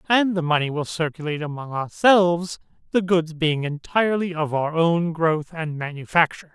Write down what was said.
and the money will circulate among ourselves, the goods being entirely of our own growth and manufacture.